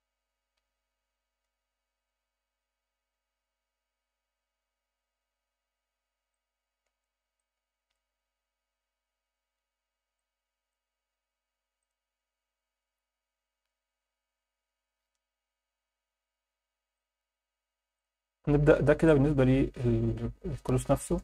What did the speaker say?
نبدأ ده كده بالنسبة للكروس نفسه.